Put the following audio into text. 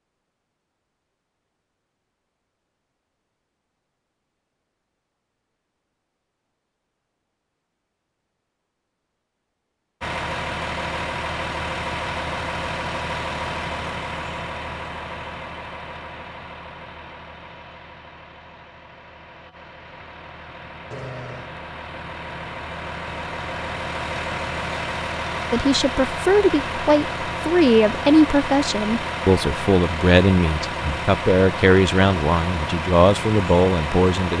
That he should prefer to be quite free of any profession. Bowls are full of bread and meat, and the cupbearer carries round wine, which he draws from the bowl and pours into the